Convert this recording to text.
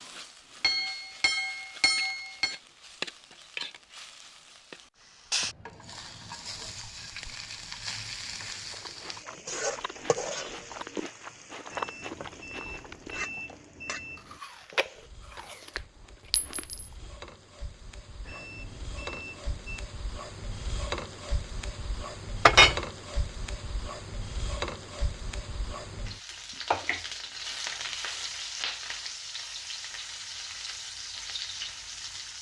(no speech)